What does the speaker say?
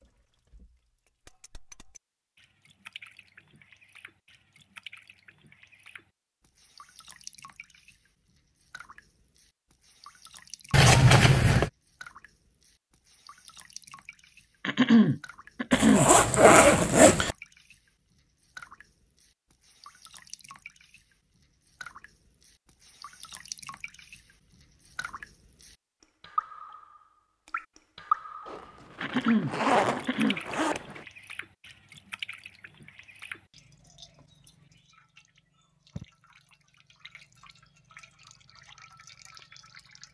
(no speech)